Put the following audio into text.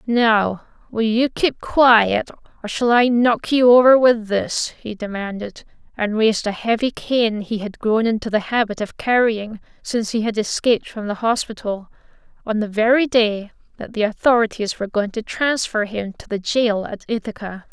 "Now, will you keep quiet, or shall I knock you over with this?" he demanded, and raised a heavy cane he had grown into the habit of carrying since he had escaped from the hospital, on the very day that the authorities were going to transfer him to the jail at Ithaca.